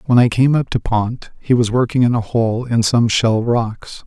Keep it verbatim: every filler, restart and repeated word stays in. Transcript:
When I came up to Pont, he was working in a hole in some shell rocks.